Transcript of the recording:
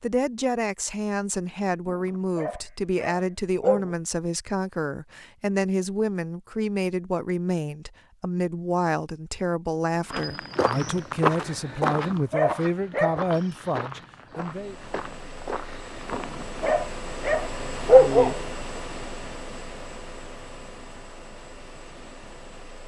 The dead Jedak's hands and head were removed to be added to the ornaments of his conqueror, and then his women cremated what remained, amid wild and terrible laughter. I took care to supply them with their favorite kava and fudge, and they...